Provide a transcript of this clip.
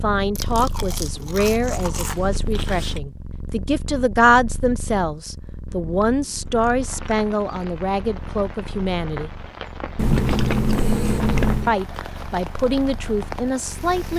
fine talk was as rare as it was refreshing. The gift of the gods themselves, the one starry spangle on the ragged cloak of humanity. Right, by putting the truth in a slightly